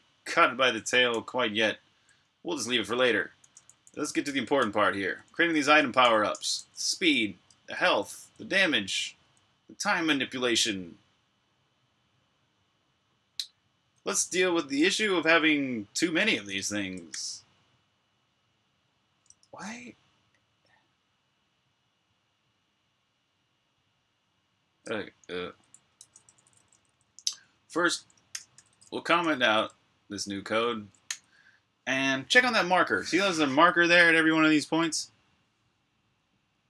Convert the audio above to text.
caught it by the tail quite yet. We'll just leave it for later. Let's get to the important part here. Creating these item power-ups. Speed, the health, the damage, the time manipulation. Let's deal with the issue of having too many of these things. Why? First, we'll comment out this new code and check on that marker. See there's a marker there at every one of these points?